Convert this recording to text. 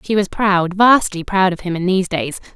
She was proud, vastly proud of him in these days,